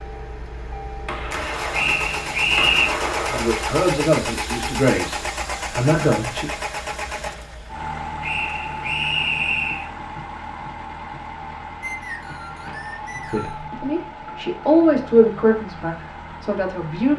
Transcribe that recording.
With herds of elephants used to graze, and that done, she always threw the curtains back so that her beautiful